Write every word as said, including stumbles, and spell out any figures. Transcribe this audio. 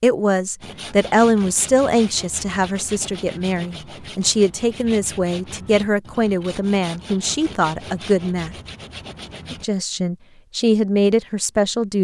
It was that Ellen was still anxious to have her sister get married, and she had taken this way to get her acquainted with a man whom she thought a good match. Suggestion, she had made it her special duty